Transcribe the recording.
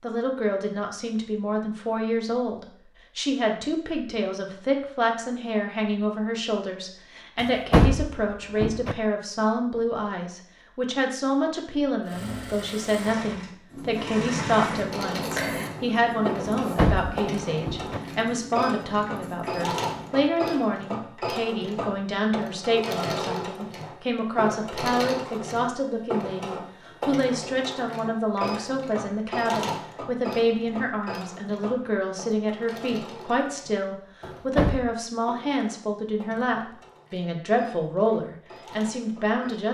The little girl did not seem to be more than 4 years old. She had 2 pigtails of thick flaxen hair hanging over her shoulders, and at Kitty's approach raised a pair of solemn blue eyes, which had so much appeal in them, though she said nothing, that Kitty stopped at once. He had one of his own, about Katie's age, and was fond of talking about her. Later in the morning, Katie, going down to her stateroom or something, came across a pallid, exhausted-looking lady who lay stretched on one of the long sofas in the cabin, with a baby in her arms and a little girl sitting at her feet, quite still, with a pair of small hands folded in her lap, being a dreadful roller, and seemed bound to just